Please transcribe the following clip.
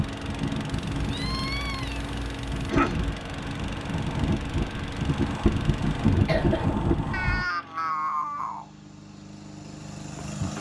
(no speech)